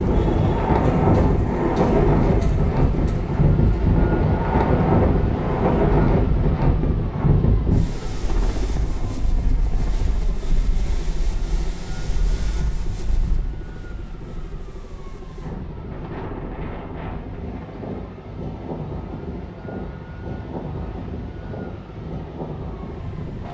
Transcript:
(no speech)